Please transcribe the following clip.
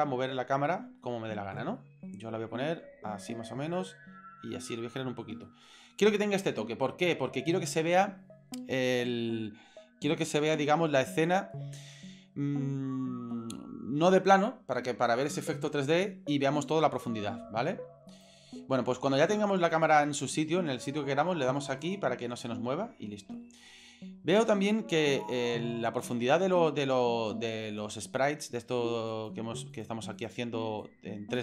a mover la cámara como me dé la gana, ¿no? Yo la voy a poner así más o menos y así lo voy a girar un poquito. Quiero que tenga este toque. ¿Por qué? Porque quiero que se vea digamos, la escena no de plano, para ver ese efecto 3D y veamos toda la profundidad, ¿vale? Bueno, pues cuando ya tengamos la cámara en su sitio, en el sitio que queramos, le damos aquí para que no se nos mueva y listo. Veo también que la profundidad de los sprites, de esto que estamos aquí haciendo en 3D,